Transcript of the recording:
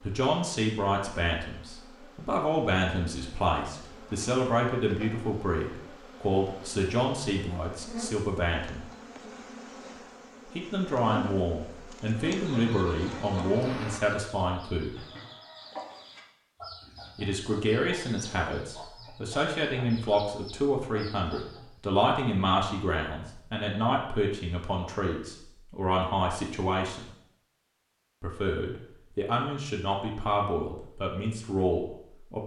The John Sebright's Bantams. Above all bantams is placed the celebrated and beautiful breed called Sir John Sebright's Silver Bantam. Keep them dry and warm, and feed them liberally on warm and satisfying food. It is gregarious in its habits, associating in flocks of 200 or 300, delighting in marshy grounds, and at night perching upon trees or on high situation. Preferred, the onions should not be parboiled, but minced raw,